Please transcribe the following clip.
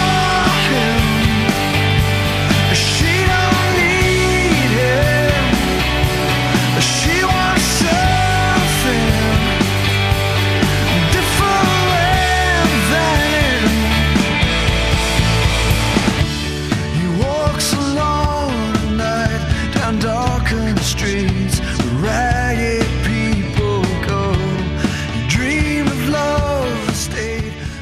(no speech)